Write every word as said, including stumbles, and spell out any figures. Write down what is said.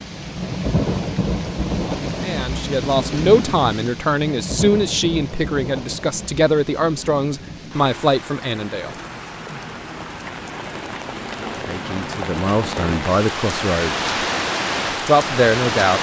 And she had lost no time in returning as soon as she and Pickering had discussed together at the Armstrongs my flight from Annandale. Taken to the milestone by the crossroads. Dropped there, no doubt,